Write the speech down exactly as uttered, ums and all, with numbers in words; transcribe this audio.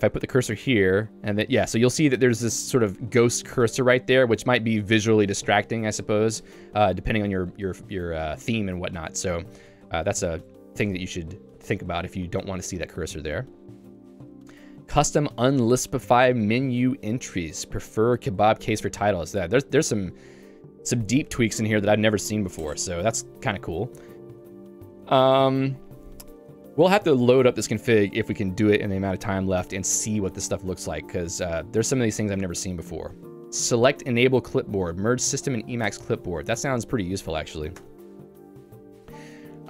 if I put the cursor here, and then, yeah, so you'll see that there's this sort of ghost cursor right there, which might be visually distracting, I suppose, uh, depending on your, your, your uh, theme and whatnot. So uh, that's a thing that you should think about if you don't want to see that cursor there. Custom unlispify menu entries. Prefer kebab case for titles. Yeah, there's, there's some, some deep tweaks in here that I've never seen before, so that's kind of cool. Um... We'll have to load up this config if we can do it in the amount of time left and see what this stuff looks like, because uh, there's some of these things I've never seen before. Select enable clipboard, merge system and Emacs clipboard. That sounds pretty useful, actually.